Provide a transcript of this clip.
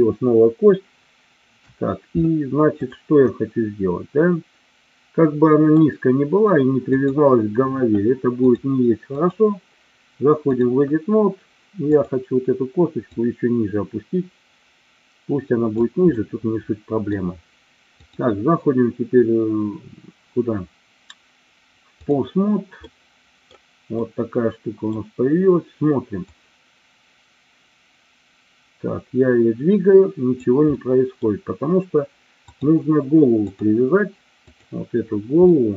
снова кость. Так, и значит, что я хочу сделать, да? Как бы она низкая не была и не привязалась к голове, это будет не есть хорошо. Заходим в Edit Mode. Я хочу вот эту косточку еще ниже опустить. Пусть она будет ниже, тут не суть проблемы. Так, заходим теперь куда? В Pose Mode. Вот такая штука у нас появилась. Смотрим. Так, я ее двигаю, ничего не происходит, потому что нужно голову привязать. Вот эту голову